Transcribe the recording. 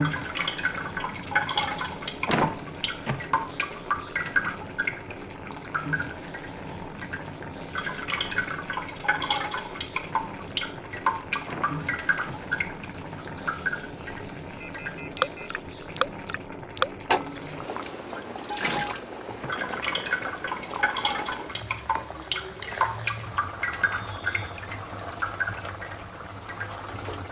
(no speech)